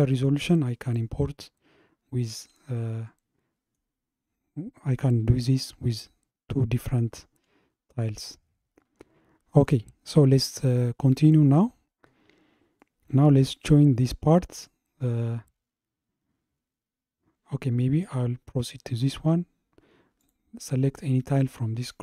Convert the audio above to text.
resolution, I can import with I can do this with 2 different tiles. Okay, so let's continue now. Now let's join this part. Okay, maybe I'll proceed to this one. Select any tile from this